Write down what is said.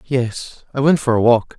Yes, I went for a walk.